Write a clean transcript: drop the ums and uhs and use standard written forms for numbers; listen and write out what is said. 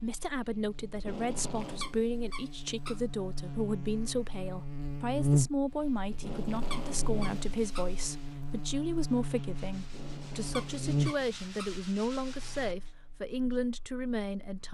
Mr. Abbott noted that a red spot was burning in each cheek of the daughter who had been so pale. Try as the small boy might, he could not get the scorn out of his voice. But Julie was more forgiving. To such a situation that it was no longer safe for England to remain entirely